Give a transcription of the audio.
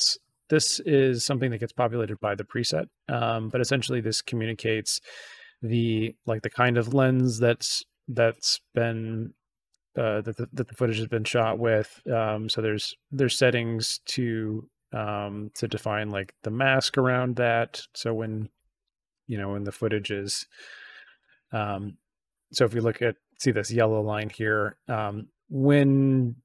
this is something that gets populated by the preset, but essentially this communicates the kind of lens that's been that the footage has been shot with. So there's settings to define like the mask around that. So when the footage is, so if we see this yellow line here, when